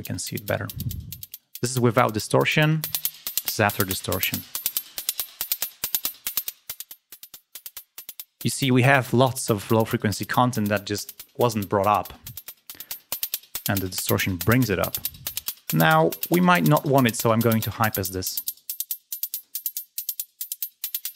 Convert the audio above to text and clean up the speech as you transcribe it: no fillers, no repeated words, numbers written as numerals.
we can see it better. This is without distortion. This is after distortion. You see, we have lots of low frequency content that just wasn't brought up. And the distortion brings it up. Now, we might not want it, so I'm going to high pass this.